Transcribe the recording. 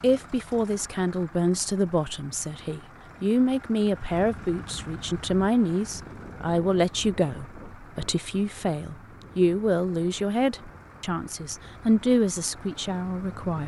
"If before this candle burns to the bottom," said he, "you make me a pair of boots reaching to my knees, I will let you go. But if you fail, you will lose your head, chances, and do as the screech owl requires."